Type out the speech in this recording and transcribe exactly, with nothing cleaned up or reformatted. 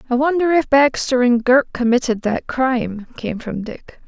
I wonder if Baxter and Gert committed that crime, came from Dick.